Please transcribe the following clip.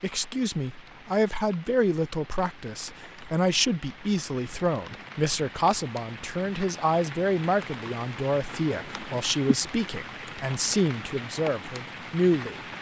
"Excuse me, I have had very little practice, and I should be easily thrown." Mr. Casaubon turned his eyes very markedly on Dorothea while she was speaking, and seemed to observe her newly.